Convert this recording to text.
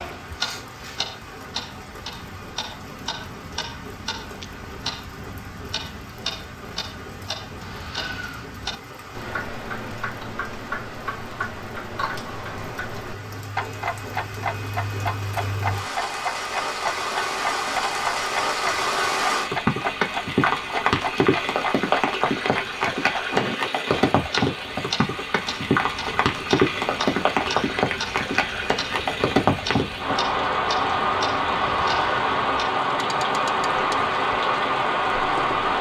(no speech)